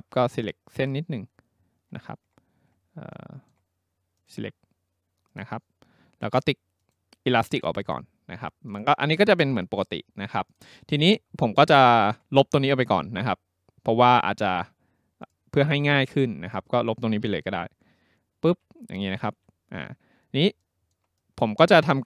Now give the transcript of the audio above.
ก็ select เส้นนิดหนึ่งนะครับselect นะครับแล้วก็ติ๊ก elastic ออกไปก่อนนะครับมันก็อันนี้ก็จะเป็นเหมือนปกตินะครับทีนี้ผมก็จะลบตัวนี้ออกไปก่อนนะครับเพราะว่าอาจจะเพื่อให้ง่ายขึ้นนะครับก็ลบตรงนี้ไปเลยก็ได้ปุ๊บอย่างนี้นะครับนี้ผมก็จะท